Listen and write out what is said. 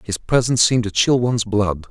His presence seemed to chill one's blood.